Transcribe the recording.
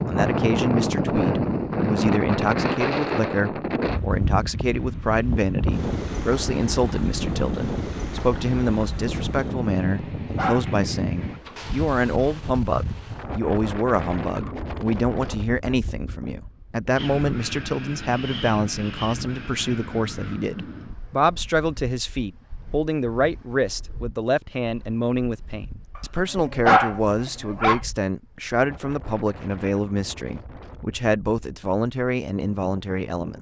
On that occasion Mr. Tweed, who was either intoxicated with liquor, or intoxicated with pride and vanity, grossly insulted Mr. Tilden, spoke to him in the most disrespectful manner, and closed by saying, "You are an old humbug. You always were a humbug, and we don't want to hear anything from you." At that moment Mr. Tilden's habit of balancing caused him to pursue the course that he did. Bob struggled to his feet, holding the right wrist with the left hand and moaning with pain. His personal character was, to a great extent, shrouded from the public in a veil of mystery, which had both its voluntary and involuntary elements.